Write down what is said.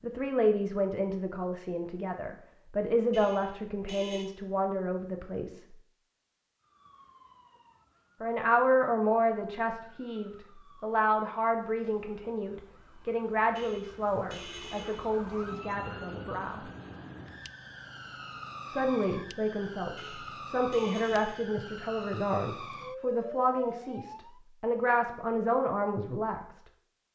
The three ladies went into the Colosseum together, but Isabel left her companions to wander over the place. For an hour or more the chest heaved, the loud, hard breathing continued, getting gradually slower as the cold dews gathered on the brow. Suddenly, Wakem felt something had arrested Mr. Tulliver's arm, for the flogging ceased, and the grasp on his own arm was relaxed.